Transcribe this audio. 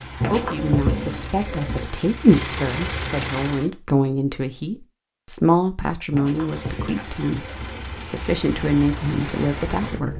I hope you do not suspect us of taking it, sir, said Howland, going into a heat. Small patrimony was bequeathed him, sufficient to enable him to live without work.